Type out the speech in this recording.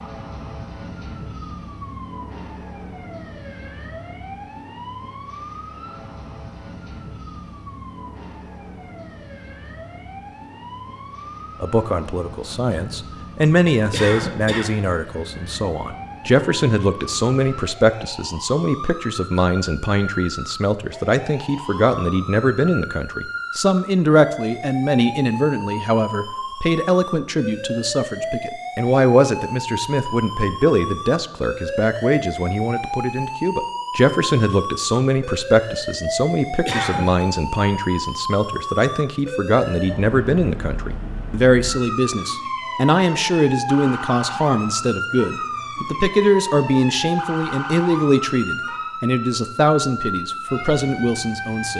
A book on political science, and many essays, magazine articles, and so on. Jefferson had looked at so many prospectuses and so many pictures of mines and pine trees and smelters that I think he'd forgotten that he'd never been in the country. Some indirectly, and many inadvertently, however, paid eloquent tribute to the suffrage picket. And why was it that Mr. Smith wouldn't pay Billy, the desk clerk, his back wages when he wanted to put it into Cuba? Jefferson had looked at so many prospectuses and so many pictures of mines and pine trees and smelters that I think he'd forgotten that he'd never been in the country. Very silly business, and I am sure it is doing the cause harm instead of good. But the picketers are being shamefully and illegally treated, and it is 1,000 pities for President Wilson's own sake.